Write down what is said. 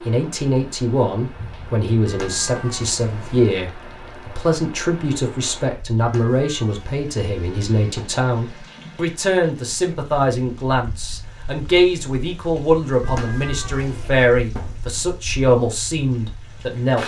In 1881, when he was in his 77th year, a pleasant tribute of respect and admiration was paid to him in his native town. He returned the sympathising glance and gazed with equal wonder upon the ministering fairy, for such she almost seemed, that knelt